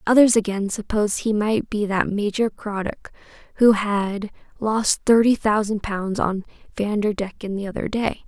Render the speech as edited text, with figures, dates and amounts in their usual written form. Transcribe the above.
Others again suppose he might be that Major Craddock who had lost 30,000 pounds on Vanderdecken the other day.